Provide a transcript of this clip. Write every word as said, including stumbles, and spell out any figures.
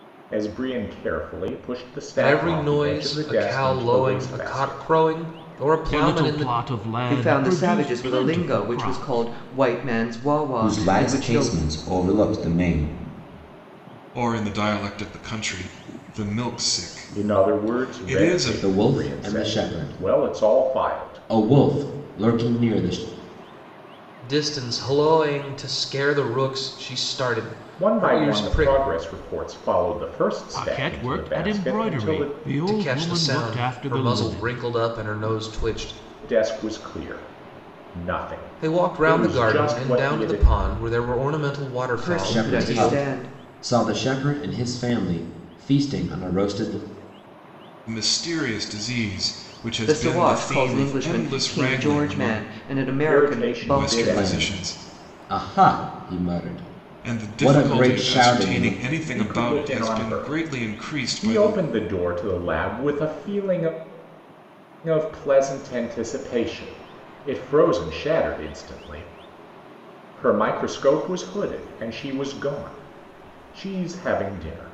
As Brienne carefully pushed the staff every noise, a cow lowing, a cock crowing, or a plowman in the plot of land. They found the savages with a lingo which was called white man's wawa, whose lattice casements overlooked the main. Or in the dialect of the country, the milk sick. In other words, it is a the wolf and the shepherd. Well, it's all filed. A wolf lurking near the sh distance, helloing to scare the rooks. She started. One by one, the progress reports followed the first step. Paquette worked at embroidery. The old to catch the sound, after her the muzzle linen. wrinkled up and her nose twitched. The desk was clear. Nothing. They walked round the garden and down to the pond where there were ornamental waterfowl. Shepherd saw the shepherd and his family feasting on a roasted... mysterious disease, which has the been the theme of endless wrangling George man and an American Western physicians. Aha, he muttered. And the difficulty of ascertaining anything about it has been greatly increased by He opened the door to the lab with a feeling of, of pleasant anticipation. It froze and shattered instantly. Her microscope was hooded, and she was gone. She's having dinner.